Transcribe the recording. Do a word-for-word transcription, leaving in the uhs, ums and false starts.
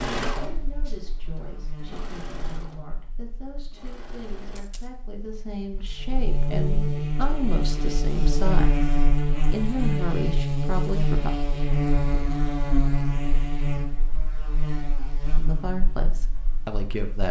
"I've noticed, Joyce," she presently remarked, "that those two things are exactly the same shape and almost the same size." In her hurry she probably forgot the fireplace. I give that